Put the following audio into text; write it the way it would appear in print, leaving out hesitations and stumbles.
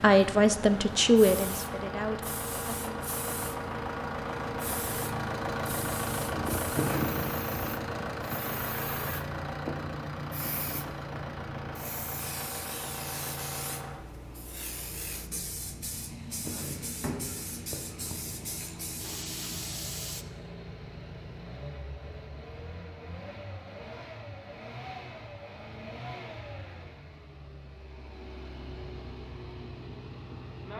I advised them to chew it and spit it out.